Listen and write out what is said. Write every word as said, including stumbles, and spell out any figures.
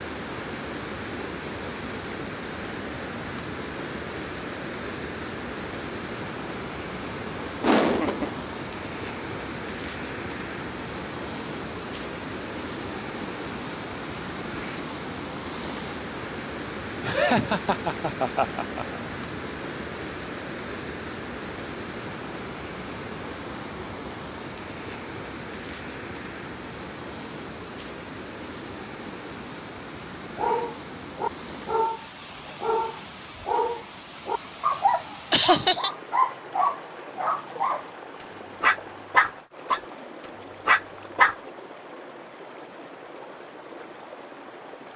(no speech)